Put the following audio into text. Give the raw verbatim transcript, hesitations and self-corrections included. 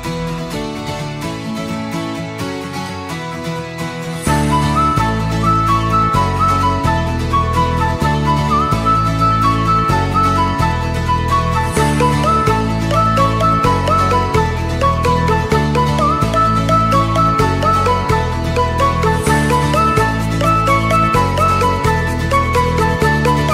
(no speech)